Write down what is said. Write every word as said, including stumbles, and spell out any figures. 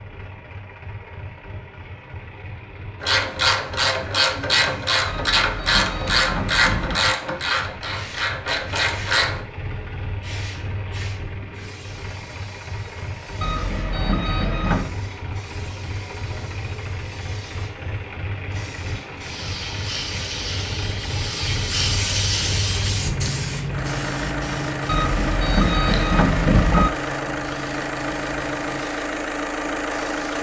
(no speech)